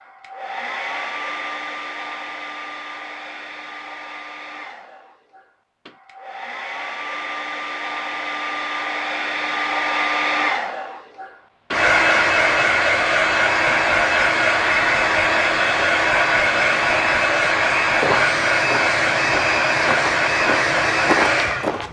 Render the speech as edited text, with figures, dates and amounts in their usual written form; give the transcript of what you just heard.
(no speech)